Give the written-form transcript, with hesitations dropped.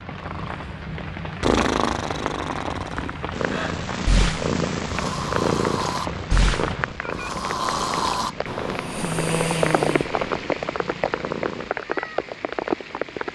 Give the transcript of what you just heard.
(no speech)